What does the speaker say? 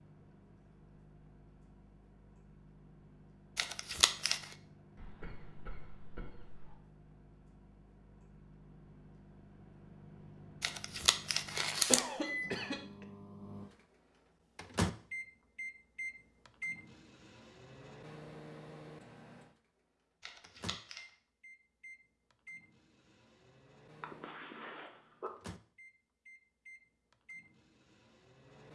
(no speech)